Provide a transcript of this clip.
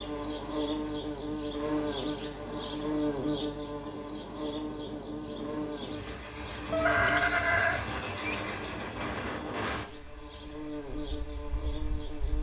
(no speech)